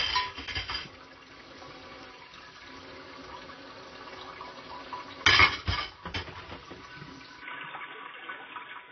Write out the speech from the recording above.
(no speech)